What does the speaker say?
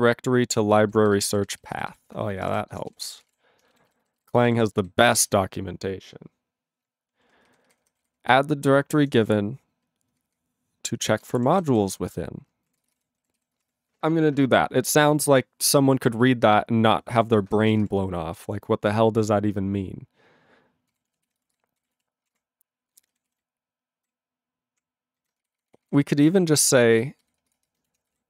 directory to library search path. Oh yeah, that helps. Clang has the best documentation. Add the directory given to check for modules within. I'm going to do that. It sounds like someone could read that and not have their brain blown off. Like, what the hell does that even mean? We could even just say